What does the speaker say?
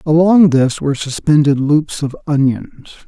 Along this were suspended loops of onions.